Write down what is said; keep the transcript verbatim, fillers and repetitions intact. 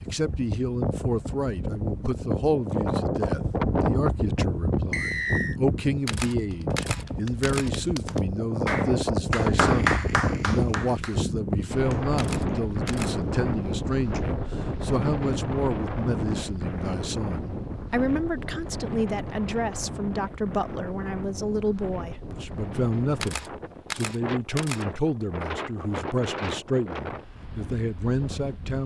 Except ye heal him forthright, I will put the whole of you to death. The Archiater replied, O king of the age, in very sooth we know that this is thy son, and thou wottest that we fail not in diligence in tending a stranger, so how much more with medicining thy son? I remembered constantly that address from Doctor Butler when I was a little boy. But found nothing, so they returned and told their master, whose breast was straitened, that they had ransacked town